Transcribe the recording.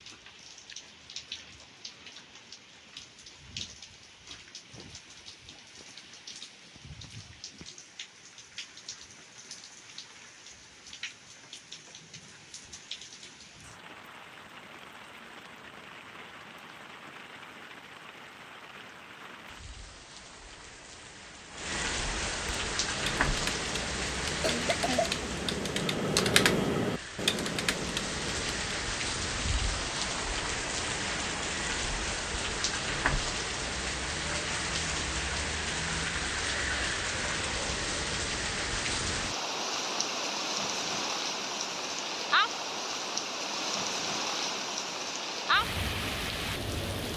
(no speech)